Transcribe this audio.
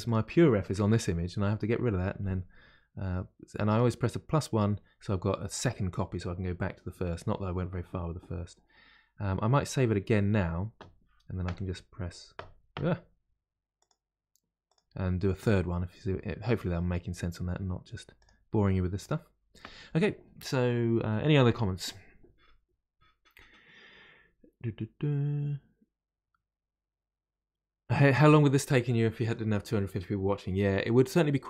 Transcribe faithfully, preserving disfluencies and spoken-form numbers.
my PureRef is on this image, and I have to get rid of that, and then uh, and I always press a plus one, so I've got a second copy, so I can go back to the first. Not that I went very far with the first. Um, I might save it again now, and then I can just press uh, and do a third one. If you see it, hopefully I'm making sense on that and not just boring you with this stuff. Okay, so uh, any other comments? Du -du -du. How long would this take you if you didn't have two hundred fifty people watching? Yeah, it would certainly be